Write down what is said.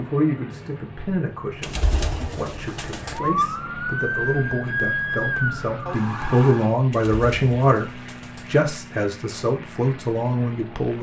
Or you could stick a pin in a cushion. What should take place but that the little boy duck felt himself being pulled along by the rushing water, just as the soap floats along when you pull